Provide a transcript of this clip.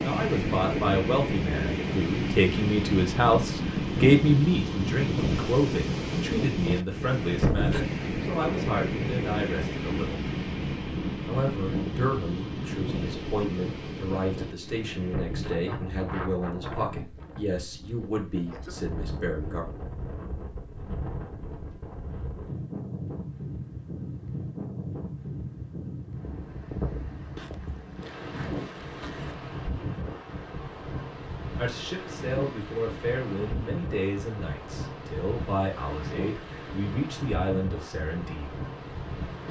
I was bought by a wealthy man who, taking me to his house, gave me meat and drink and clothing, and treated me in the friendliest manner. So I was heartened, and I rested a little. However, Durham, which was a disappointment, arrived at the station the next day and had the will in his pocket. "Yes, you would be," said Miss Berengar. Our ship sailed before a fair wind many days and nights, till, by Allah's aid, we reached the island of Serendib.